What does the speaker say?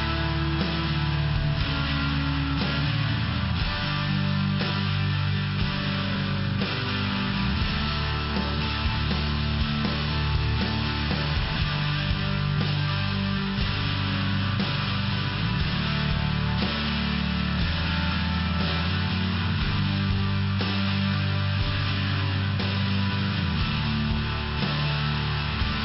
(no speech)